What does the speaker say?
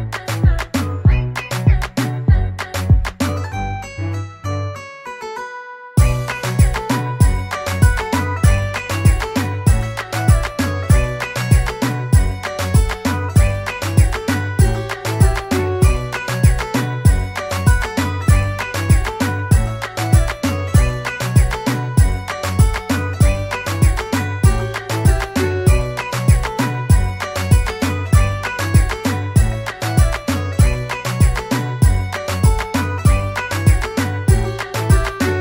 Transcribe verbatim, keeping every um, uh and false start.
(no speech)